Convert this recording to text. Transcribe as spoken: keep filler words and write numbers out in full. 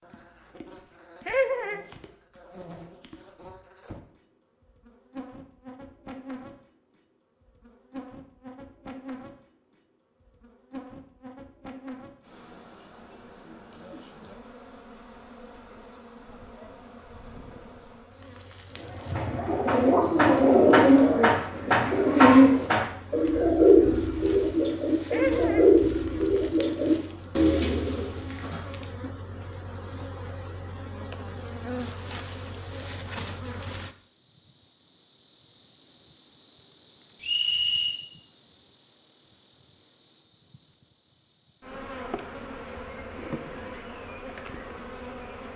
(no speech)